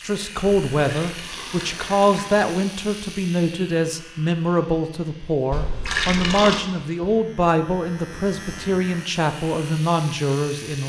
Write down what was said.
monstrous cold weather, which caused that winter to be noted as memorable to the poor, on the margin of the old Bible in the Presbyterian chapel of the nonjurors in